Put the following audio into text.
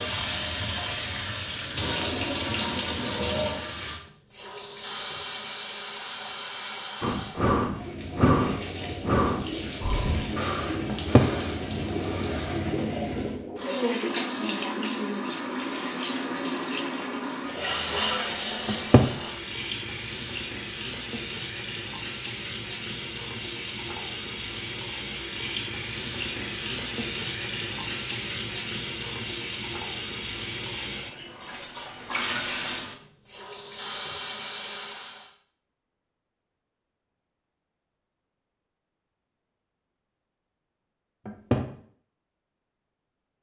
(no speech)